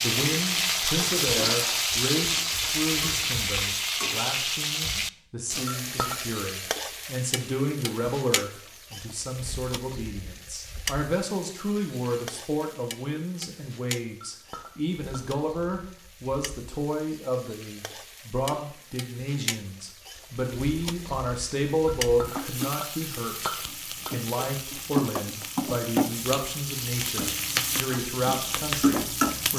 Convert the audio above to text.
The wind, prince of air, raged through his kingdom, lashing the sea in fury, and subduing the rebel earth into some sort of obedience. Our vessels truly were the sport of winds and waves, even as Gulliver was the toy of the Brobdingnagians. But we, on our stable abode, could not be hurt in life or limb by the eruptions of nature, fury throughout the country,